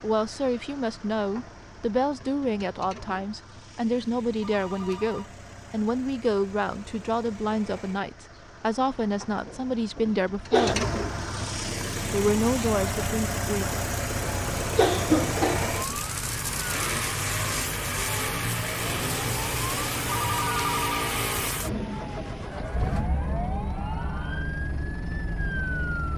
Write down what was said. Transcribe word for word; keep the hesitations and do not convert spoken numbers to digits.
Well, sir, if you must know, the bells do ring at odd times, and there's nobody there when we go. And when we go round to draw the blinds of a night, as often as not somebody's been there before us. There were no doors between the streets.